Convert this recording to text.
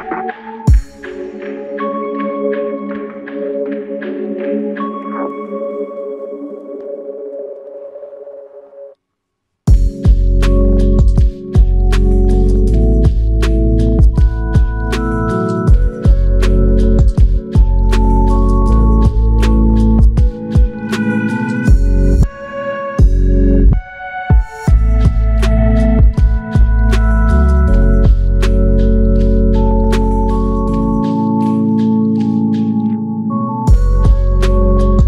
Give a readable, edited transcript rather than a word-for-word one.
(no speech)